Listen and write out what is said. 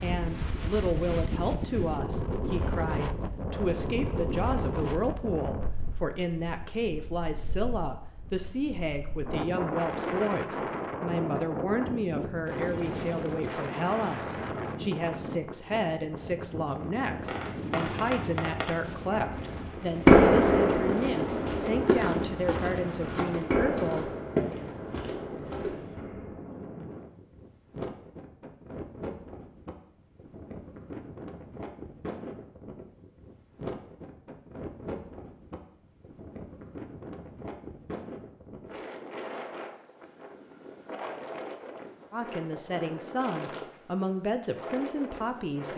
And little will it help to us," he cried, "to escape the jaws of the whirlpool, for in that cave lies Scylla, the sea hag with the young whelp's voice. My mother warned me of her ere we sailed away from Hellas. She has 6 head and 6 long necks, and hides in that dark cleft." Then Thetis and her nymphs sank down to their gardens of green and purple, in the setting sun, among beds of crimson poppies